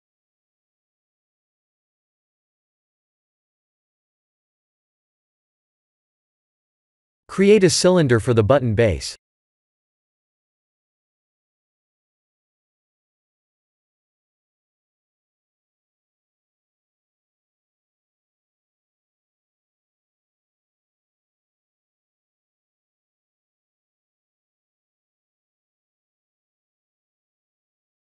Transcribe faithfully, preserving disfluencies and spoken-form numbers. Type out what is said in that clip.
Create a cylinder for the button base.